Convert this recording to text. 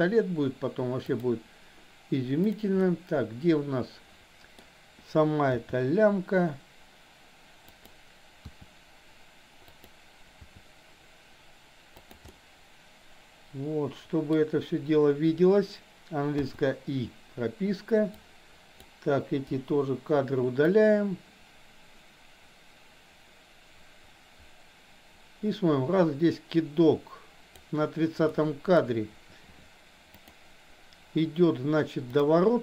Лет будет, потом вообще будет изумительным. Так, где у нас сама эта лямка? Вот, чтобы это все дело виделось. Английская И прописка. Так, эти тоже кадры удаляем. И смотрим, раз здесь кидок на 30-м кадре идет, значит, доворот.